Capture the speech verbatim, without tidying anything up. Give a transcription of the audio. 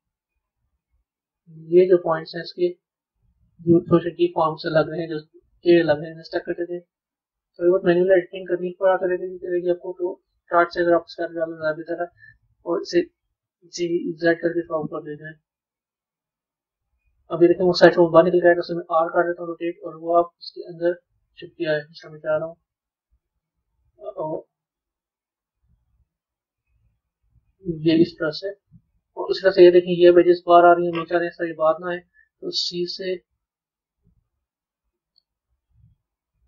ये जो पॉइंट्स हैं इसके जो छोटे की फॉर्म से लग रहे हैं, जो ये लग रहे हैं स्टक करते थे, थोड़ी बहुत मैन्युअल एडिटिंग करनी पड़ा करेगी आपको। तो चार्ट से अगर आप स्कैन डालना बेहतर है और इसे जी जेड करके फॉर्म कर देते हैं। अभी देखिए वो साइड से बाहर निकल गया, तो उसमें आर काट देता हूँ रोटेट, और वो आप उसके अंदर शिफ्ट किया है, इसका मैं चाह रहा हूँ और ये इस तरह से। और उस तरह से ये देखिए ये वेजेस बाहर आ रही है, नीचे आ रही है, सारी बात ना है। तो सी से